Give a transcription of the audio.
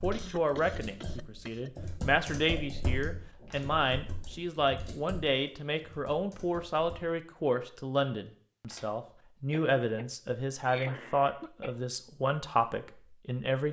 According to our reckonings, he proceeded, Master Davy's here, and mine, she's like, one day, to make her own poor solitary course to London. Himself, new evidence of his having thought of this one topic in every